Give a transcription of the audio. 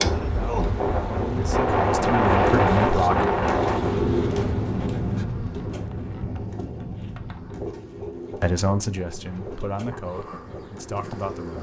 This goes through one for Unit Rock. At his own suggestion, put on the coat, and stalked about the room.